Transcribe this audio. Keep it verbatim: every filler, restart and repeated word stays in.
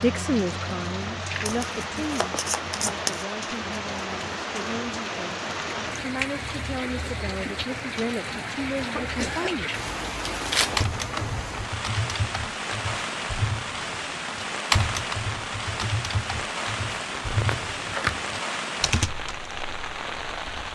Dixon is crying. We left the team. Mister Wellington had on Mister Wellington. She managed to tell Mister Bell that Missus Lennox had two years of confinement.